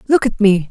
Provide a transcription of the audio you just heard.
Look at me.